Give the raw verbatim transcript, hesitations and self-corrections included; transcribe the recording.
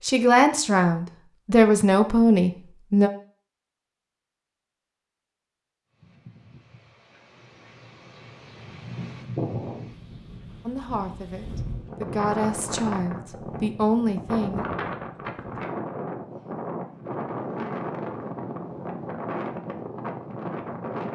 She glanced round. There was no pony. No. On the hearth of it, the goddess child, the only thing.